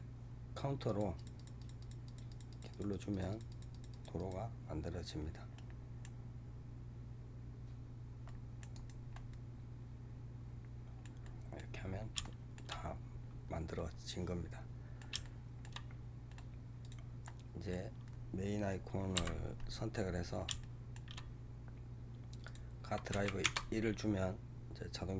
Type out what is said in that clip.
카운터로 이렇게 눌러주면 도로가 만들어집니다. 이렇게 하면 다 만들어진 겁니다. 이제 메인 아이콘을 선택을 해서 카드라이브 1을 주면 이제 자동